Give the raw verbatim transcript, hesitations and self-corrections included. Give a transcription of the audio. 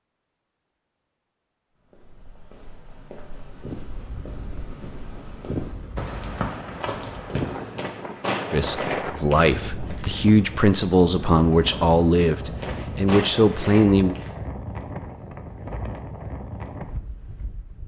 Of life, the huge principles upon which all lived, and which so plainly